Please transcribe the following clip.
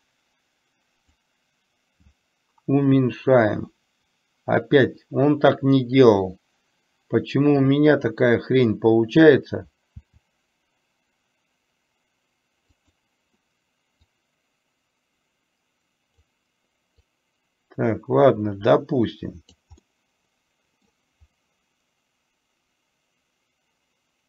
Уменьшаем. Опять он так не делал. Почему у меня такая хрень получается? Так, ладно, допустим.